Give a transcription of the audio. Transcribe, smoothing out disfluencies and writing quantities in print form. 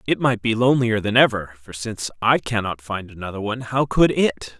It might be lonelier than ever, for since I cannot find another one, how could it?